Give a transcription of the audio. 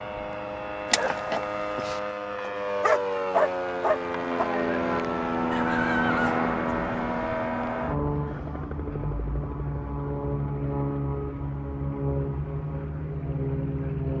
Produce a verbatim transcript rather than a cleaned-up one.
(no speech)